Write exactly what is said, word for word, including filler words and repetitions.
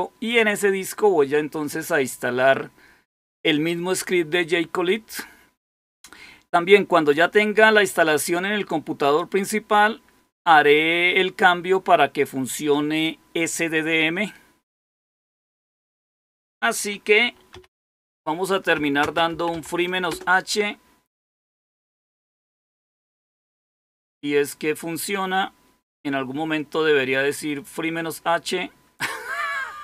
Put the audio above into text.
y en ese disco voy a entonces a instalar el mismo script de Jcolit. También cuando ya tenga la instalación en el computador principal, haré el cambio para que funcione S D D M. Así que vamos a terminar dando un free -h. Y es que funciona. En algún momento debería decir free -h.